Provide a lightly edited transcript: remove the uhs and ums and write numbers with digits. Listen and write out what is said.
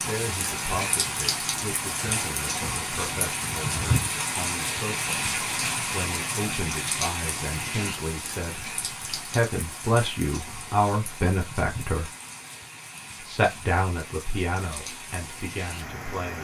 There he deposited it with the gentleness of a professional nurse on the sofa. When he opened his eyes and Kingsley said, "Heaven bless you, our benefactor," sat down at the piano and began to play.